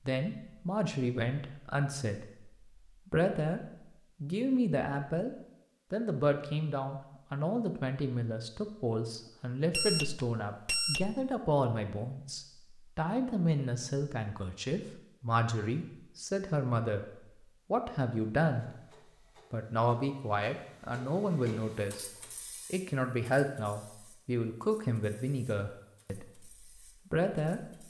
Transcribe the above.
Then Marjorie went and said, "Brother, give me the apple." Then the bird came down, and all the 20 millers took poles and lifted the stone up, gathered up all my bones, tied them in a silk handkerchief. "Marjorie," said her mother, "what have you done? But now be quiet, and no one will notice. It cannot be helped now. We will cook him with vinegar." "Brother,